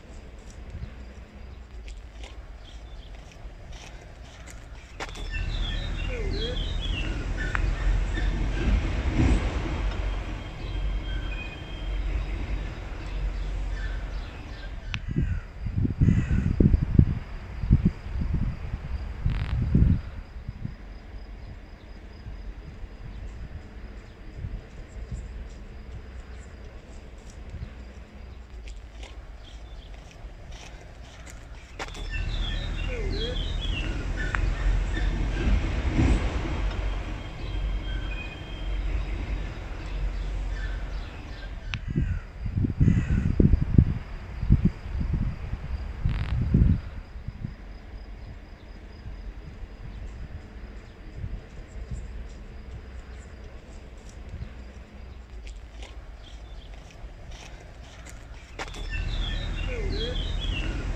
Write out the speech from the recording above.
(no speech)